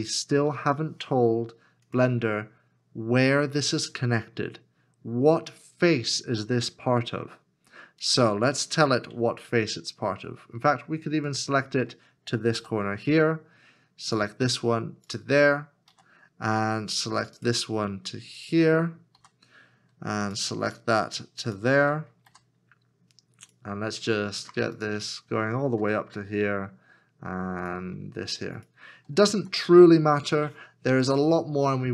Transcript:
We still haven't told Blender where this is connected. What face is this part of? So let's tell it what face it's part of. In fact, we could even select it to this corner here, select this one to there, and select this one to here, and select that to there. And let's just get this going all the way up to here and this here. It doesn't truly matter. There is a lot more, and we